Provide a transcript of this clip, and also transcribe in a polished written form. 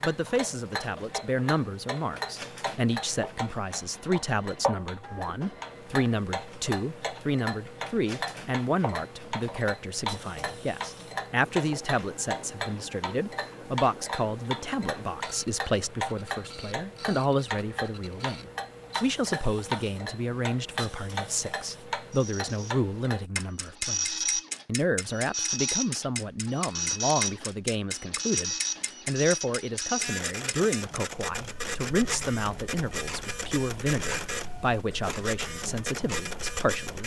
But the faces of the tablets bear numbers or marks, and each set comprises 3 tablets numbered 1, 3 numbered 2, 3 numbered 3, and 1 marked with a character signifying a guest. After these tablet sets have been distributed, a box called the tablet box is placed before the first player, and all is ready for the real game. We shall suppose the game to be arranged for a party of 6, though there is no rule limiting the number of players. Nerves are apt to become somewhat numbed long before the game is concluded, and therefore it is customary, during the kokwai, to rinse the mouth at intervals with pure vinegar, by which operation sensitivity is partially